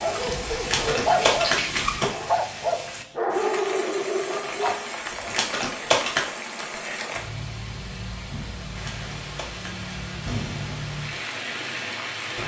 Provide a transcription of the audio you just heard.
(no speech)